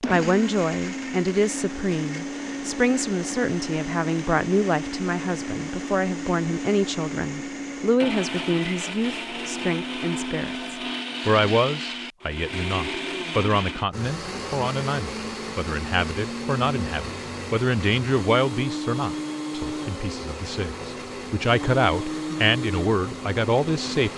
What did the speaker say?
My one joy, and it is supreme, springs from the certainty of having brought new life to my husband before I have borne him any children. Louis has regained his youth, strength, and spirits. Where I was, I yet knew not, whether on the continent or on an island, whether inhabited or not inhabited, whether in danger of wild beasts or not, till in pieces of the 6, which I cut out, and, in a word, I got all this safe